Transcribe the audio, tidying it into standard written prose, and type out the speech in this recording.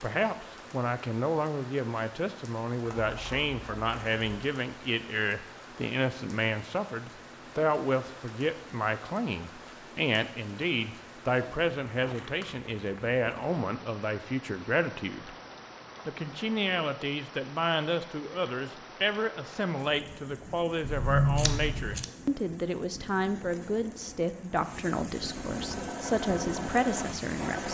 Perhaps when I can no longer give my testimony without shame for not having given it ere the innocent man suffered, thou wilt forget my claim, and, indeed, thy present hesitation is a bad omen of thy future gratitude. The congenialities that bind us to others ever assimilate to the qualities of our own nature. That it was time for a good, stiff, doctrinal discourse, such as his predecessor in Reps.